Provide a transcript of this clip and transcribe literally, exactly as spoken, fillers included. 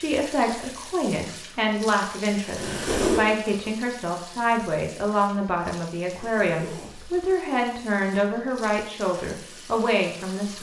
She affects acquaintance and lack of interest by pitching herself sideways along the bottom of the aquarium, with her head turned over her right shoulder, away from the